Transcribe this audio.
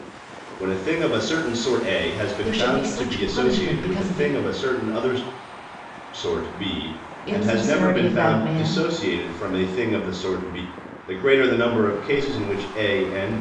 When a thing of a certain sort A has been found to be associated with a thing of a certain other sort B, and has never been found dissociated from a thing of the sort B, the greater the number of cases in which A and